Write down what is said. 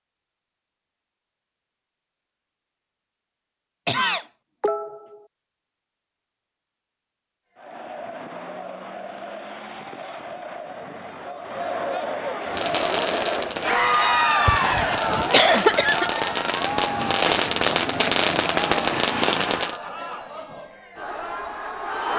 (no speech)